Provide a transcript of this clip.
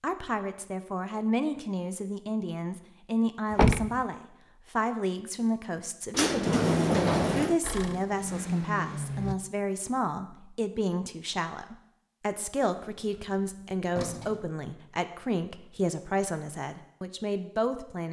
Our pirates, therefore, had many canoes of the Indians in the Isle of Sambale, 5 leagues from the coasts of Yucatan. Through this sea no vessels can pass, unless very small, it being too shallow. At Skilk, Raked comes and goes openly. At Crink, he has a price on his head, which made both planners